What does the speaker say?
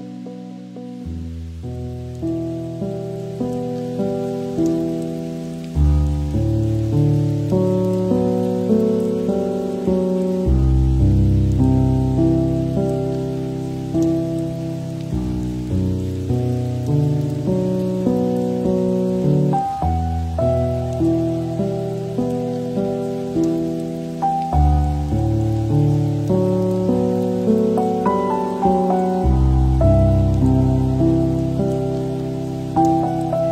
(no speech)